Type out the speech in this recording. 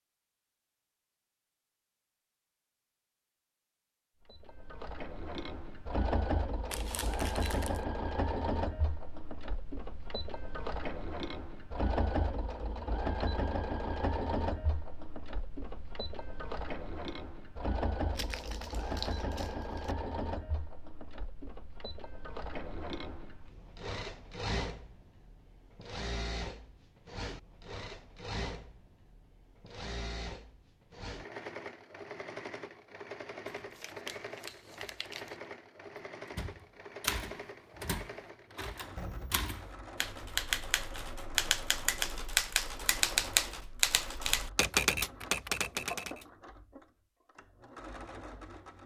(no speech)